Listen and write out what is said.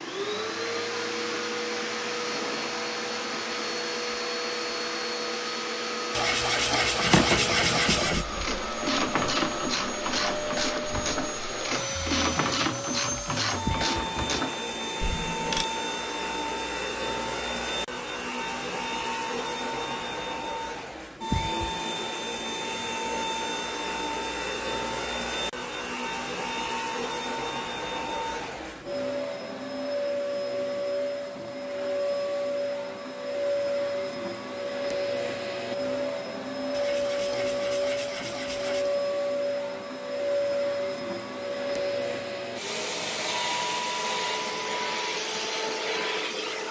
(no speech)